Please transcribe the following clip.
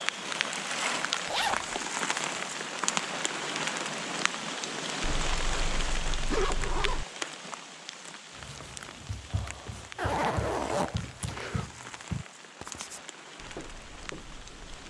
(no speech)